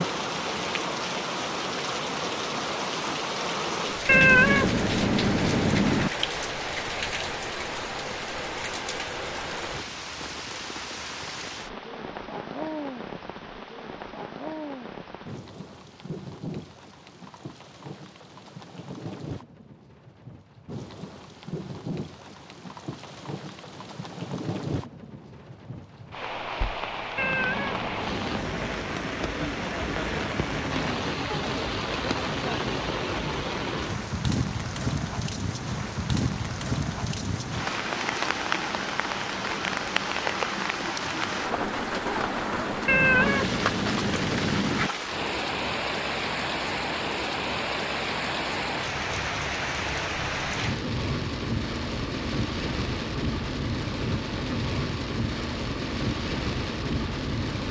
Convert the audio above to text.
(no speech)